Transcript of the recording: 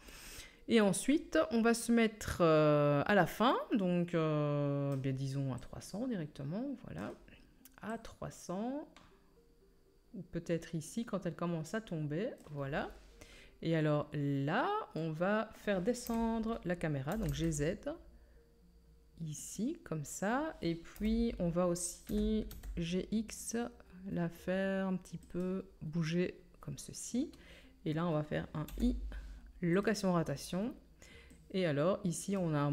Et ensuite, on va se mettre à la fin, donc bien, disons à 300 directement, voilà, à 300, ou peut-être ici quand elle commence à tomber, voilà. Et alors là, on va faire descendre la caméra, donc GZ, ici, comme ça, et puis on va aussi GX, la faire un petit peu bouger comme ceci, et là on va faire un I, location rotation, et alors ici on a un